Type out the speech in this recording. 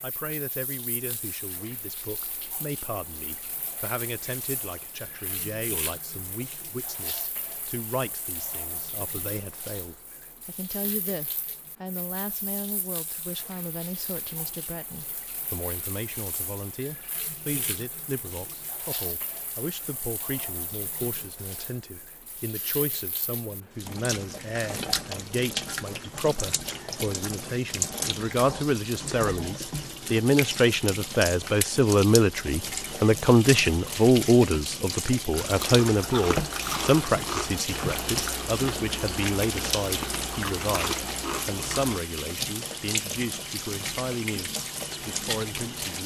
I pray that every reader who shall read this book may pardon me for having attempted, like a chattering jay or like some weak witness, to write these things after they had failed. I can tell you this. I am the last man in the world to wish harm of any sort to Mr. Breton. For more information or to volunteer, please visit LibriVox.org. I wish the poor creature was more cautious and attentive in the choice of someone whose manners, air, and gait might be proper for his imitation. With regard to religious ceremonies, the administration of affairs, both civil and military, and the condition of all orders of the people at home and abroad, some practices he corrected, others which had been laid aside he revived, and some regulations he introduced which were entirely new, with foreign princes